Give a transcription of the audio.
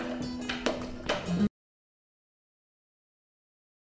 (no speech)